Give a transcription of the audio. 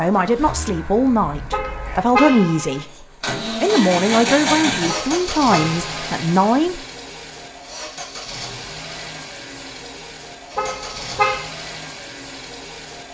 I did not sleep all night. I felt uneasy. In the morning I drove round to you 3 times, at 9,